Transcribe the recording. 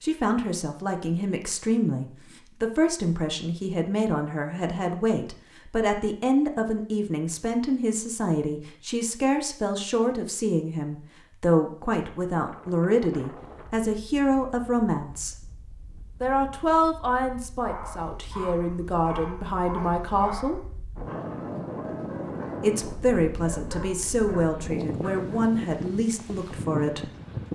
She found herself liking him extremely. The first impression he had made on her had had weight, but at the end of an evening spent in his society she scarce fell short of seeing him, though quite without luridity, as a hero of romance. "There are 12 iron spikes out here in the garden behind my castle." "It's very pleasant to be so well treated where one had least looked for it."